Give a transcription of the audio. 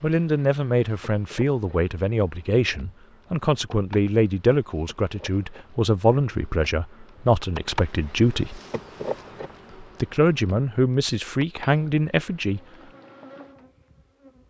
Melinda never made her friend feel the weight of any obligation, and consequently Lady Delacour's gratitude was a voluntary pleasure, not an expected duty. The clergyman whom Mrs. Freke hanged in effigy.